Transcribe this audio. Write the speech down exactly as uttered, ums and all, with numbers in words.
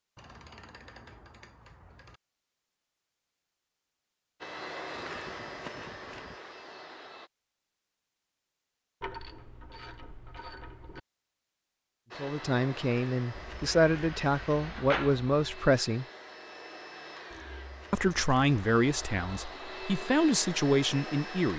Until the time came and decided to tackle what was most pressing. After trying various towns, he found a situation in Erie